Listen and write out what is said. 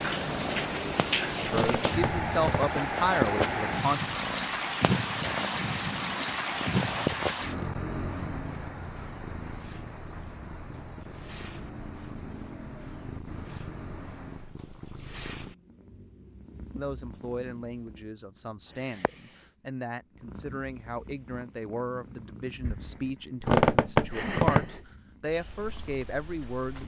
Brave gives himself up entirely to the consequences. Those employed in languages of some standing, and that, considering how ignorant they were of the division of speech into its constituent parts, they at first gave every word